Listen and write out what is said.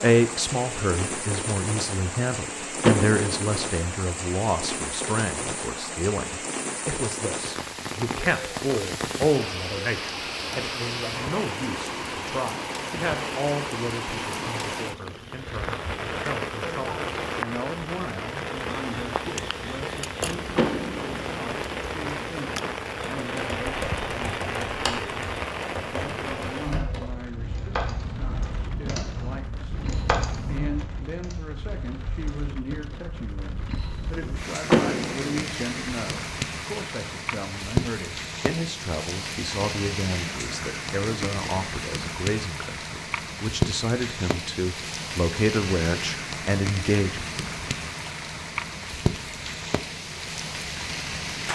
A small herd is more easily handled, and there is less danger of loss from straying or stealing. It was this. You can't fool old Mother Nature. And it was of no use to try. She had all the little people come before her in turn to help her help. And all the while, and then for a second, she was near touching them. But it was right. What do you intend to know? Of course I could tell him. I heard it. In his travels, he saw the advantages that Arizona offered as a grazing country, which decided him to locate a ranch and engage